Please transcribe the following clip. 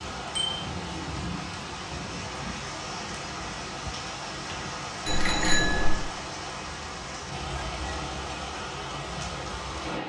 (no speech)